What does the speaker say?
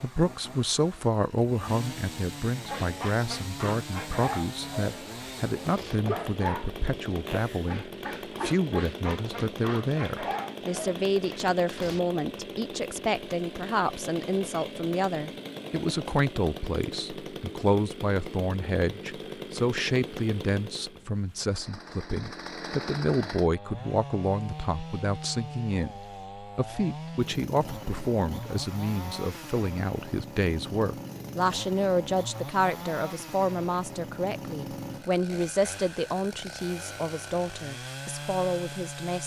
The brooks were so far overhung at their brinks by grass and garden produce that, had it not been for their perpetual babbling, few would have noticed that they were there. They surveyed each other for a moment, each expecting, perhaps, an insult from the other. It was a quaint old place, enclosed by a thorn hedge, so shapely and dense from incessant clipping that the mill boy could walk along the top without sinking in, a feat which he often performed as a means of filling out his day's work. Lacheneur judged the character of his former master correctly when he resisted the entreaties of his daughter, his quarrel with his domestic